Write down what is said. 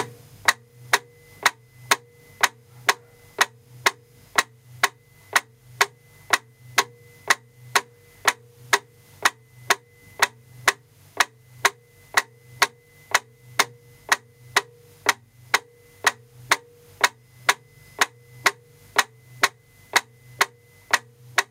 (no speech)